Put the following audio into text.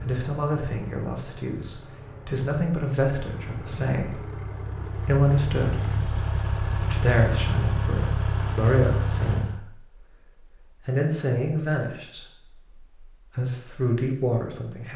and if some other thing your love seduce, 'tis nothing but a vestige of the same, ill understood, which there shineth through. Gloria singing. And in singing vanished, as through deep water something